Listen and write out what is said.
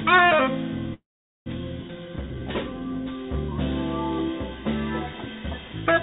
(no speech)